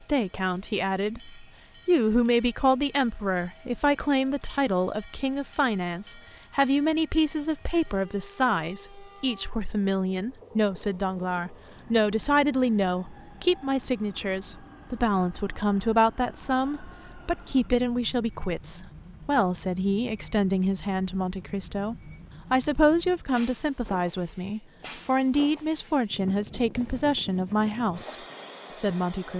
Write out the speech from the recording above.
"Stay, Count," he added, "you who may be called the Emperor, if I claim the title of King of Finance, have you many pieces of paper of this size, each worth 1,000,000?" "No," said Danglars, "no, decidedly no. Keep my signatures. The balance would come to about that sum; but keep it, and we shall be quits." "Well," said he, extending his hand to Monte Cristo, "I suppose you have come to sympathize with me, for indeed misfortune has taken possession of my house," said Monte Cristo.